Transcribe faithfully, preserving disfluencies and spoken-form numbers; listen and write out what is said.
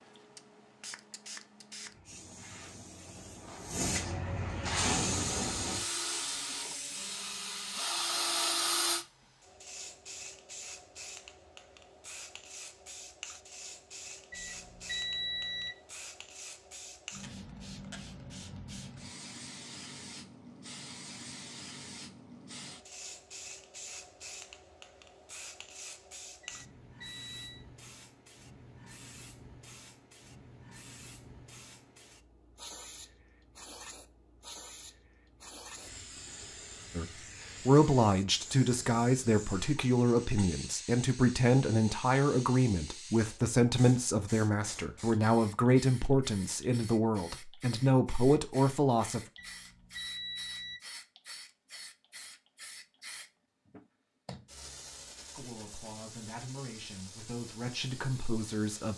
were obliged to disguise their particular opinions and to pretend an entire agreement with the sentiments of their master, who were now of great importance in the world, and no poet or philosopher will applause and admiration with those wretched composers of